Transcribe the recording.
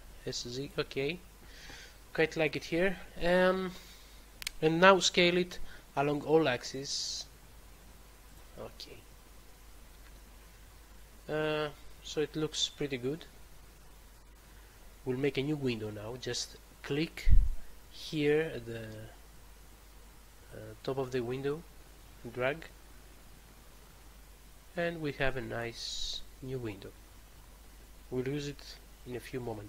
SZ, okay. Quite like it here. And now scale it along all axes. Okay. So it looks pretty good. We'll make a new window now. Just click here at the top of the window, drag, and we have a nice new window. We'll use it in a few moments.